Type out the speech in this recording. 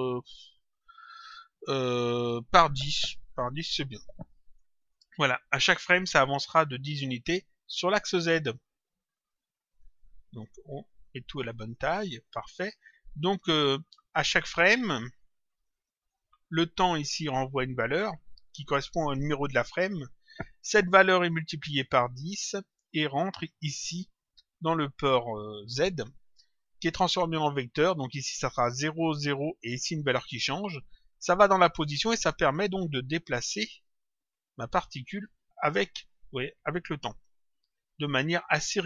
par 10. Par 10 c'est bien. Voilà, à chaque frame ça avancera de 10 unités sur l'axe Z. Donc on met tout à la bonne taille, parfait. Donc à chaque frame, le temps ici renvoie une valeur qui correspond au numéro de la frame. Cette valeur est multipliée par 10 et rentre ici dans le port Z qui est transformé en vecteur. Donc ici ça sera 0, 0 et ici une valeur qui change. Ça va dans la position et ça permet donc de déplacer ma particule avec le temps de manière assez